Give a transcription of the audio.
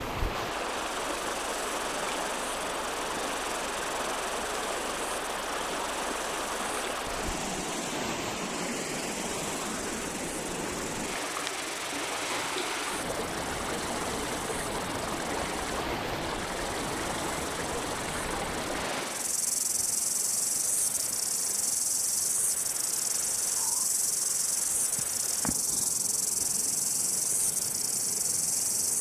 (no speech)